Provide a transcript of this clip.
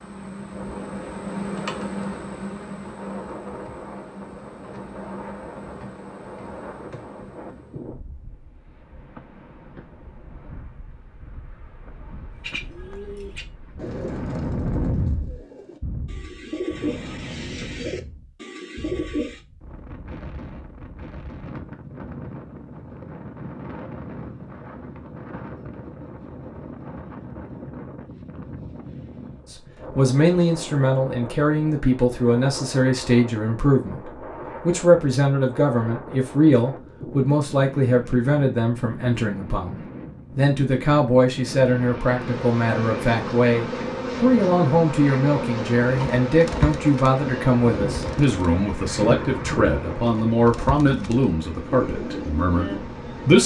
was mainly instrumental in carrying the people through a necessary stage of improvement, which representative government, if real, would most likely have prevented them from entering upon. Then to the cowboy she said in her practical, matter-of-fact way, "Hurry along home to your milking, Jerry, and Dick, don't you bother to come with us." His room, with a selective tread upon the more prominent blooms of the carpet, murmured,